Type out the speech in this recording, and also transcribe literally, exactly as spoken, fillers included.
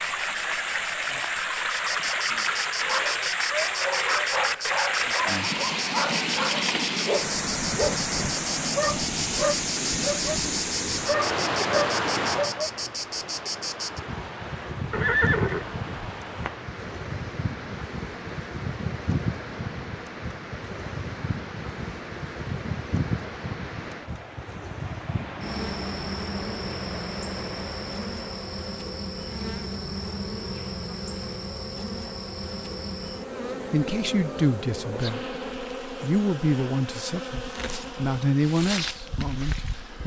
In case you do disobey, you will be the one to suffer, not anyone else, Roland.